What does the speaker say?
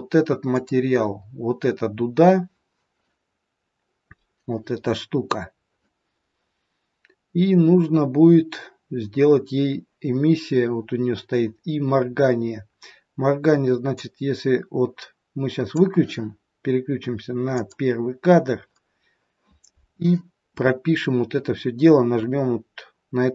вот этот материал, вот эта дуда, вот эта штука. И нужно будет сделать ей эмиссия, вот у нее стоит, и моргание. Моргание, значит, если вот мы сейчас выключим, переключимся на первый кадр и пропишем вот это все дело, нажмем вот